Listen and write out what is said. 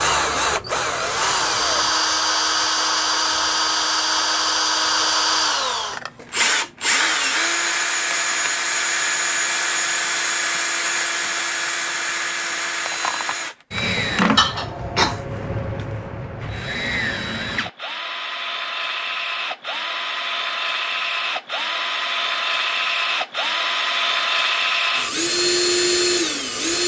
(no speech)